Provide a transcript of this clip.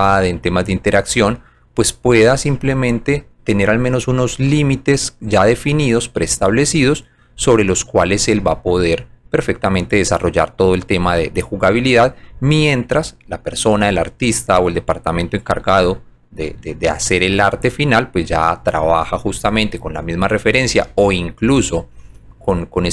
en temas de interacción, pues pueda simplemente tener al menos unos límites ya definidos, preestablecidos, sobre los cuales él va a poder perfectamente desarrollar todo el tema de jugabilidad, mientras la persona, el artista o el departamento encargado de hacer el arte final, pues ya trabaja justamente con la misma referencia o incluso con